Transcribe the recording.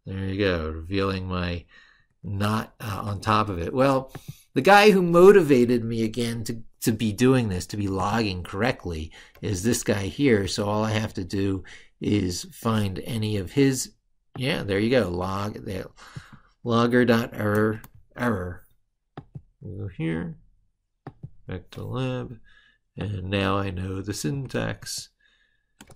There you go, revealing my knot on top of it. Well, the guy who motivated me again to be doing this, to be logging correctly, is this guy here. So all I have to do is find any of his, yeah, there you go, log there, logger.error. Go here, back to lab, and now I know the syntax.